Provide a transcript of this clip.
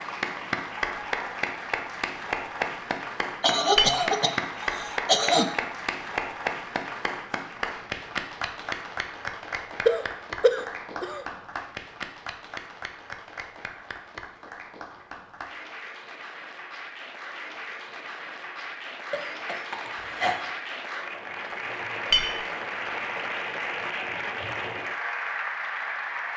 (no speech)